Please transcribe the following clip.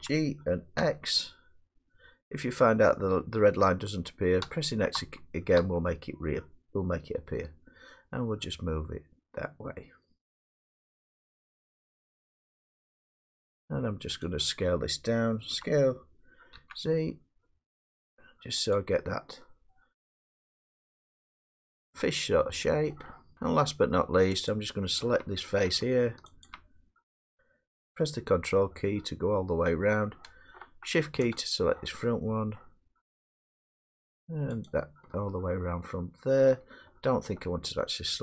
G and X. If you find out the red line doesn't appear, pressing X again will make it appear, and we'll just move it that way. And I'm just going to scale this down, scale Z, just so I get that fish sort of shape. And last but not least, I'm just going to select this face here, press the Control key to go all the way around, Shift key to select this front one, and that all the way around from there. Don't think I want to actually select